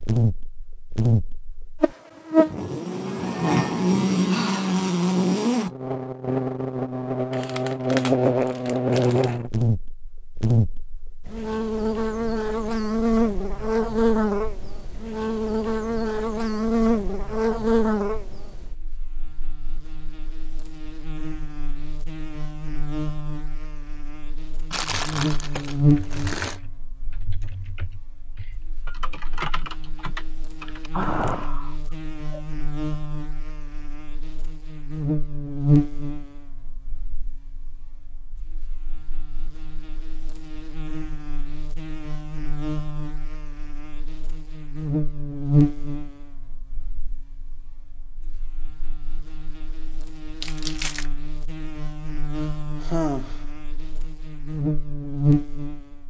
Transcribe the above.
Huh.